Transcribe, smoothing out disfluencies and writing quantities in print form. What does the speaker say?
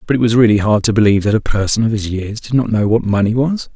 but it was really hard to believe that a person of his years did not know what money was.